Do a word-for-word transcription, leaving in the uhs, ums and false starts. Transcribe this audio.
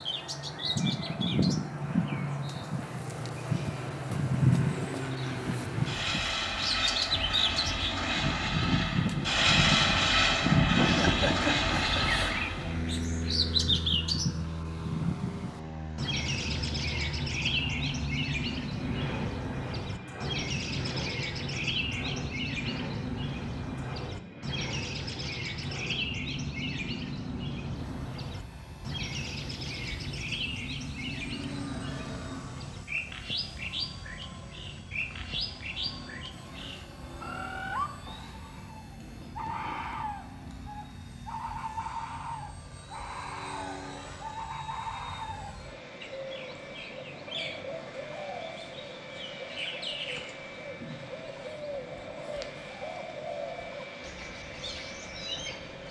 (no speech)